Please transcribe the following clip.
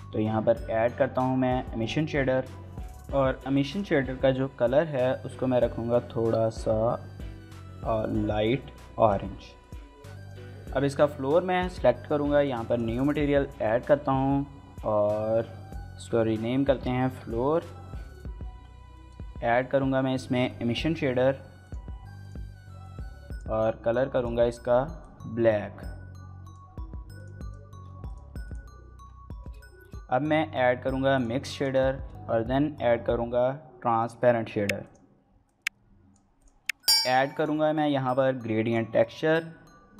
तो यहाँ पर ऐड करता हूँ मैं एमिशन शेडर, और एमिशन शेडर का जो कलर है उसको मैं रखूँगा थोड़ा सा लाइट ऑरेंज। अब इसका फ्लोर मैं सेलेक्ट करूँगा, यहाँ पर न्यू मटेरियल ऐड करता हूँ और इसको रीनेम करते हैं फ्लोर। ऐड करूँगा मैं इसमें एमिशन शेडर और कलर करूँगा इसका ब्लैक। अब मैं ऐड करूँगा मिक्स शेडर और देन ऐड करूँगा ट्रांसपेरेंट शेडर। ऐड करूँगा मैं यहाँ पर ग्रेडियंट टेक्सचर